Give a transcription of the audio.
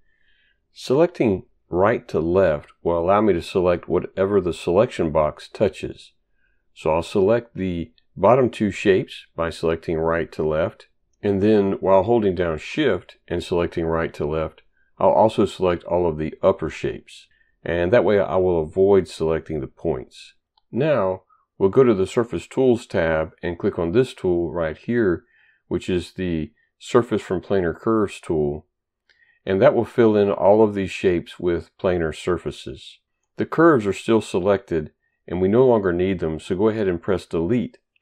Selecting right to left will allow me to select whatever the selection box touches. So I'll select the bottom two shapes by selecting right to left, and then while holding down Shift and selecting right to left, I'll also select all of the upper shapes. And that way I will avoid selecting the points. Now we'll go to the Surface Tools tab and click on this tool right here, which is the Surface from Planar Curves tool. And that will fill in all of these shapes with planar surfaces. The curves are still selected and we no longer need them, so go ahead and press Delete